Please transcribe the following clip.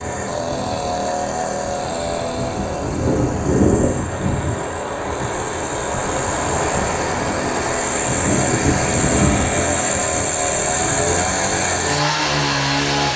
(no speech)